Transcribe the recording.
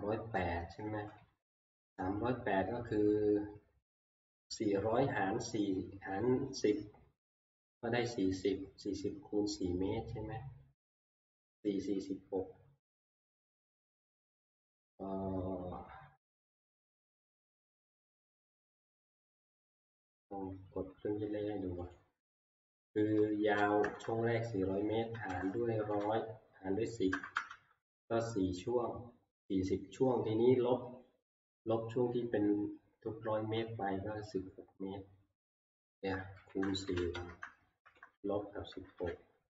308ใช่ไหม308ก็คือ400หาร4หาร10ก็ได้40คูณ4เมตรใช่ไหม446ต้องกดเครื่องคิดเลขให้ดูคือยาวช่วงแรก400เมตรหารด้วย100หารด้วย10ก็4ช่วง40ช่วงทีนี้ลบช่วงที่เป็นทุก100เมตรไปก็16เมตรเนี่ยคูณ4ลบกับ16